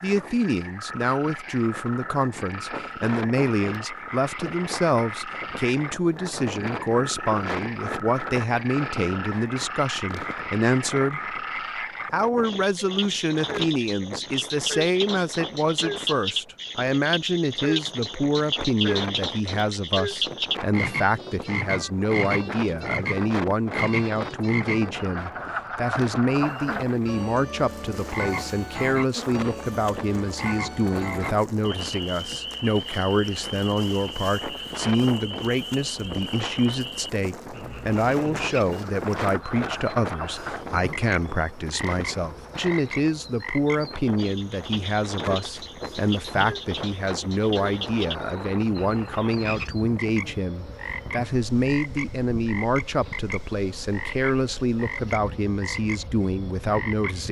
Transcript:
The Athenians now withdrew from the conference, and the Melians, left to themselves, came to a decision corresponding with what they had maintained in the discussion, and answered, "Our resolution, Athenians, is the same as it was at first. I imagine it is the poor opinion that he has of us, and the fact that he has no idea of any one coming out to engage him, that has made the enemy march up to the place and carelessly look about him as he is doing without noticing us. No cowardice then on your part, seeing the greatness of the issues at stake, and I will show that what I preach to others, I can practice myself. It is the poor opinion that he has of us, and the fact that he has no idea of any one coming out to engage him, that has made the enemy march up to the place and carelessly look about him as he is doing without noticing